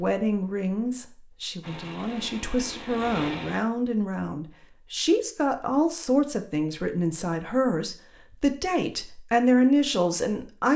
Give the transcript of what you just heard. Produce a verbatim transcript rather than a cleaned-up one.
Wedding rings," she went on, as she twisted her own round and round. "She's got all sorts of things written inside hers, the date and their initials, and I